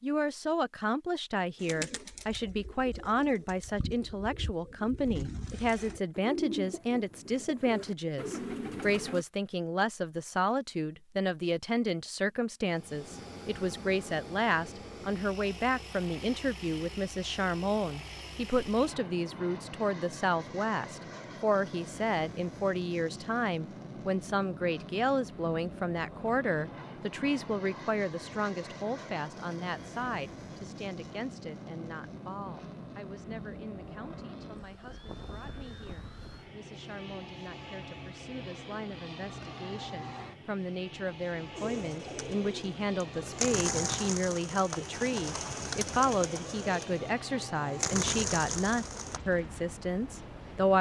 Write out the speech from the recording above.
You are so accomplished, I hear. I should be quite honored by such intellectual company. It has its advantages and its disadvantages. Grace was thinking less of the solitude than of the attendant circumstances. It was Grace at last, on her way back from the interview with Mrs. Charmon. He put most of these routes toward the southwest, for, he said, in 40 years' time, when some great gale is blowing from that quarter, the trees will require the strongest holdfast on that side to stand against it and not fall. I was never in the county till my husband brought me here. Mrs. Charmon did not care to pursue this line of investigation, from the nature of their employment, in which he handled the spade and she merely held the tree. It followed that he got good exercise and she got none. Her existence, though